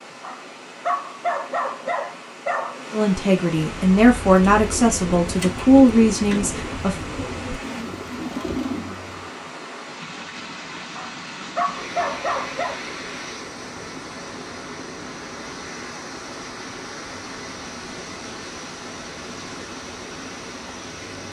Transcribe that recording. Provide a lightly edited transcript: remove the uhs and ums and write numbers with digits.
integrity, and therefore not accessible to the cool reasonings of